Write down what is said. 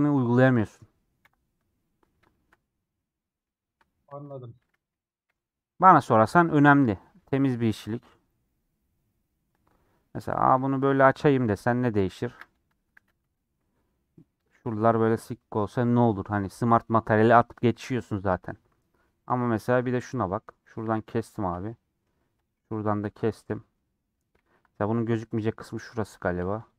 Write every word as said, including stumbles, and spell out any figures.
uygulayamıyorsun. Anladım. Bana sorarsan önemli. Temiz bir işçilik. Mesela Aa, bunu böyle açayım desen ne değişir? Şuralar böyle sık olsa ne olur? Hani smart materyali atıp geçiyorsun zaten. Ama mesela bir de şuna bak. Şuradan kestim abi. Şuradan da kestim. Ya bunun gözükmeyecek kısmı şurası galiba.